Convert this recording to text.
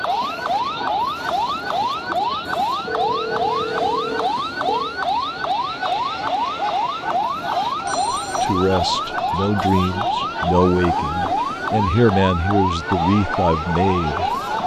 To rest, no dreams, no waking, and here man hears the wreath I've made.